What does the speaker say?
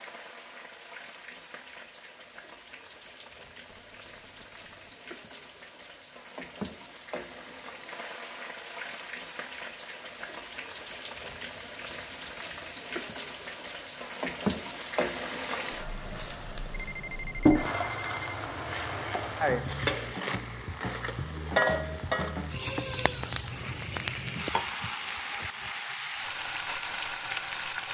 Hi.